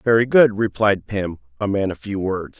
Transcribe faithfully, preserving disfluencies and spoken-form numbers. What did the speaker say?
"Very good," replied Pim, a man of few words.